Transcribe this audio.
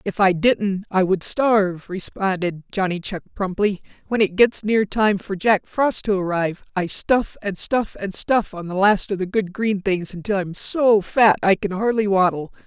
"If I didn't, I would starve," responded Johnny Chuck promptly. "When it gets near time for Jack Frost to arrive, I stuff and stuff and stuff on the last of the good green things until I'm so fat I can hardly waddle.